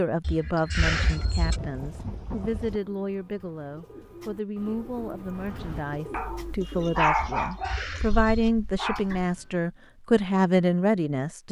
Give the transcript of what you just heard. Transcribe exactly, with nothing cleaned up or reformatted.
of the above-mentioned captains who visited Lawyer Bigelow for the removal of the merchandise to Philadelphia, providing the shipping master could have it in readiness